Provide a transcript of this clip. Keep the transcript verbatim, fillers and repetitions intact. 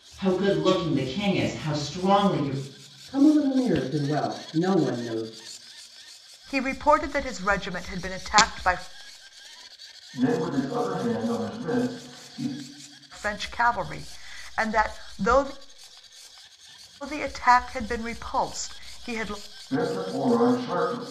how good-looking the king is, how strongly you... Come a little nearer, Dunwell. No one knows. He reported that his regiment had been attacked by... Then with his other hand on his wrist, he... French cavalry, and that though the, though the attack had been repulsed, he had...